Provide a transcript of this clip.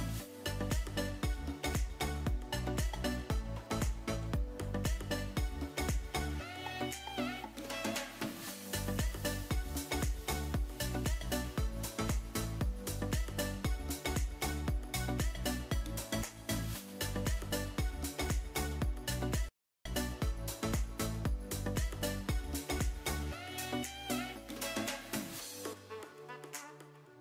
(no speech)